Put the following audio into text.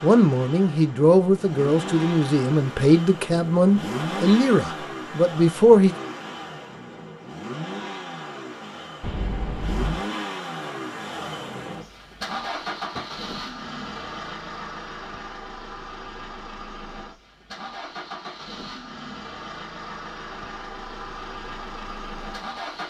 One morning he drove with the girls to the museum and paid the cabman a lira. But before he...